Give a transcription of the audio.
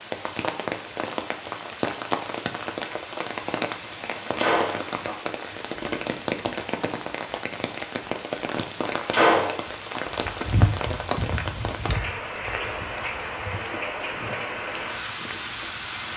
(no speech)